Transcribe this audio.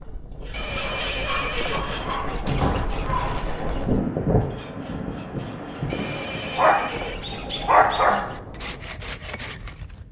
(no speech)